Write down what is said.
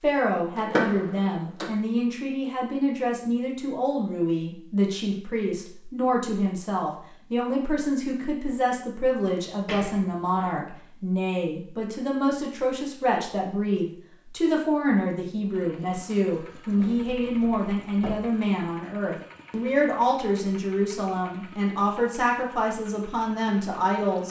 Pharaoh had uttered them, and the entreaty had been addressed neither to old Rui, the chief priest, nor to himself, the only persons who could possess the privilege of blessing the monarch, nay, but to the most atrocious wretch that breathed, to the foreigner, the Hebrew, Mesu, whom he hated more than any other man on earth, reared altars in Jerusalem, and offered sacrifices upon them to idols.